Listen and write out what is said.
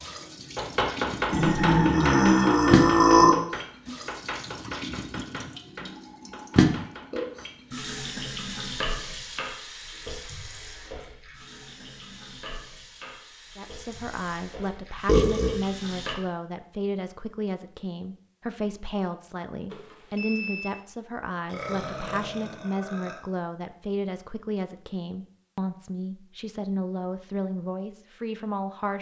The depths of her eyes left a passionate, mesmeric glow that faded as quickly as it came. Her face paled slightly, and into the depths of her eyes left a passionate, mesmeric glow that faded as quickly as it came. "Wants me," she said in a low, thrilling voice, free from all harsh